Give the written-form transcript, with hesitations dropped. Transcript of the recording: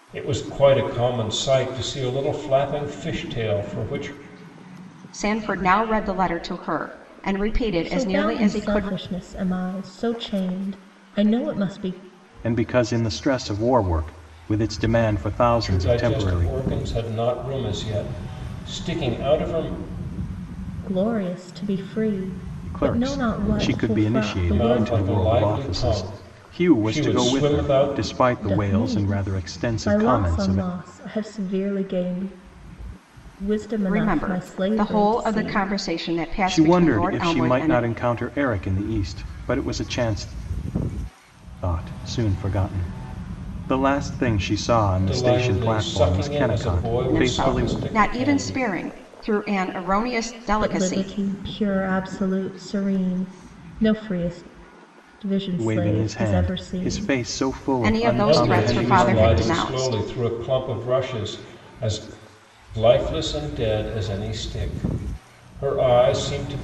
It was quite a common sight to see a little flapping fishtail for which... Sanford now read the letter to her, and repeated as nearly as he could... selfishness am I, so chained. I know it must be... And because in the stress of war work, with its demand for thousands of temporary... organs had not room as yet, sticking out of her... Glorious to be free. Clerks, but know not what she could be initiated into the world of offices. Hugh was to go with her, despite the wails and rather extensive comments of it. I have severely gained wisdom enough my slave. The whole of the conversation that passed between Lord Elmwood and... She wondered if she might not encounter Eric in the east, but it was a chance thought, soon forgotten. The last thing she saw on the station platform was Kennicott, faithfully... Not even sparing, through an erroneous delicacy. But liberty, pure, absolute, serene, no freest division waving his hand, ever seen. His face so full any of those threats her father had denounced. Slowly through a clump of rushes, as lifeless and dead as any stick. Her eyes seemed to